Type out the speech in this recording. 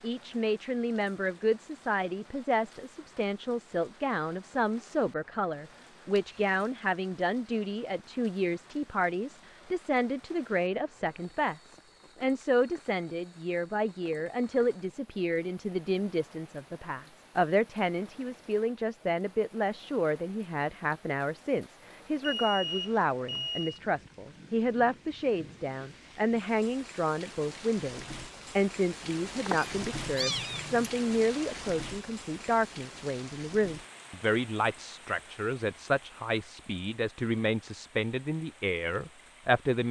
Each matronly member of good society possessed a substantial silk gown of some sober color, which gown, having done duty at 2 years' tea parties, descended to the grade of second best, and so descended year by year until it disappeared into the dim distance of the past. Of their tenant he was feeling just then a bit less sure than he had half an hour since. His regard was lowering and mistrustful. He had left the shades down and the hangings drawn at both windows, and since these had not been disturbed, something nearly approaching complete darkness reigned in the room. Very light structures at such high speed as to remain suspended in the air after the